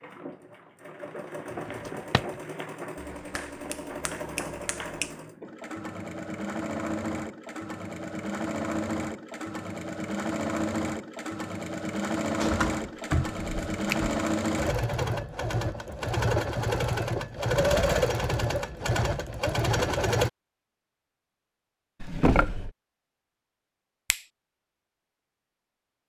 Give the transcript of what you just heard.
(no speech)